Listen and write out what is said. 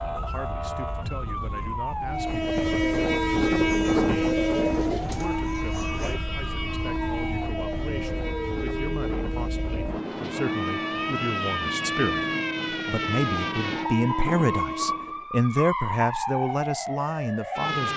hardly stoop to tell you that I do not ask people to let go because everything is neat. If you were to fulfill my wife, I should expect all of your cooperation, with your money, possibly, and certainly with your warmest spirit. But maybe it will be in paradise, and there perhaps they will let us lie in the Father's